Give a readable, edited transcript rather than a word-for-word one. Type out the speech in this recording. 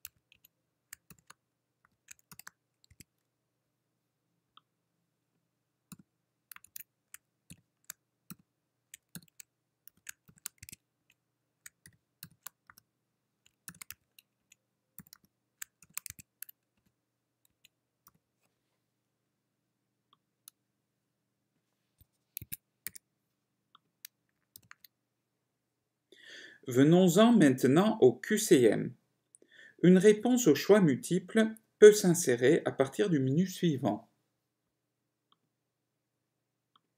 Venons-en maintenant au QCM. Une réponse au choix multiple peut s'insérer à partir du menu suivant.